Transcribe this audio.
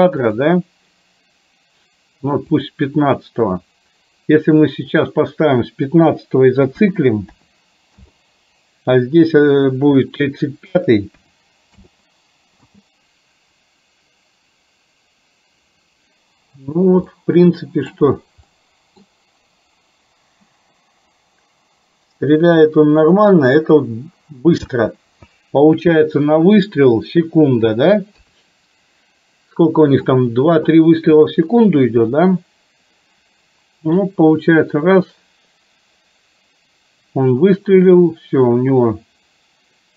кадра, да? Ну, пусть с 15-го. Если мы сейчас поставим с 15-го и зациклим, а здесь будет 35-й. Ну вот, в принципе, что стреляет он нормально, это вот быстро. Получается на выстрел секунда, да? Сколько у них там, 2-3 выстрела в секунду идет, да? Ну, получается, раз. Он выстрелил, все, у него